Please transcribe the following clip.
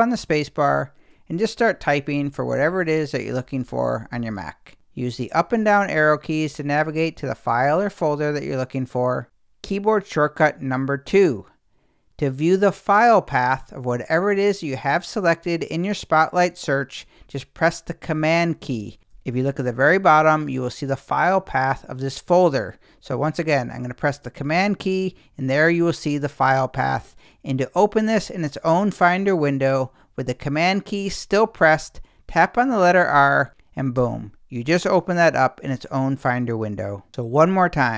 on the spacebar and just start typing for whatever it is that you're looking for on your Mac. Use the up and down arrow keys to navigate to the file or folder that you're looking for. Keyboard shortcut number 2. To view the file path of whatever it is you have selected in your Spotlight search, just press the Command key. If you look at the very bottom, you will see the file path of this folder. So once again, I'm going to press the Command key, and there you will see the file path. And to open this in its own Finder window, with the Command key still pressed, tap on the letter R, and boom, you just open that up in its own Finder window. So one more time.